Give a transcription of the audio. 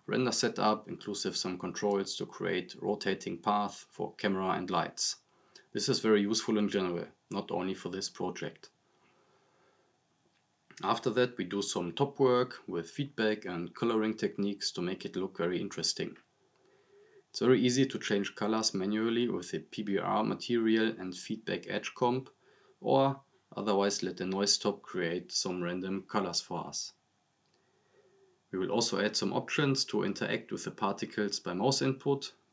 Render setup, inclusive some controls to create rotating path for camera and lights. This is very useful in general, not only for this project. After that we do some top work with feedback and coloring techniques to make it look very interesting. It's very easy to change colors manually with the PBR material and feedback edge comp, or otherwise let the noise top create some random colors for us. We will also add some options to interact with the particles by mouse input,